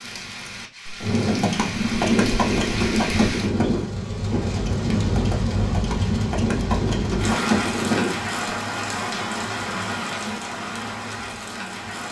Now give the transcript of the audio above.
(no speech)